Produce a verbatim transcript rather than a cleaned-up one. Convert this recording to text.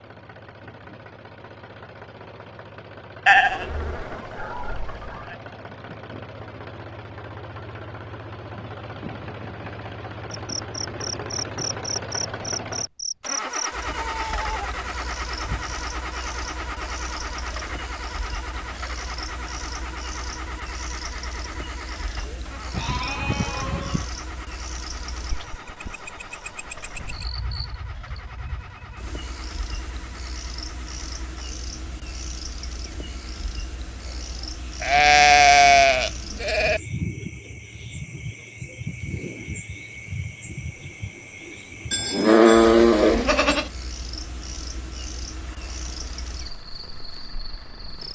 (no speech)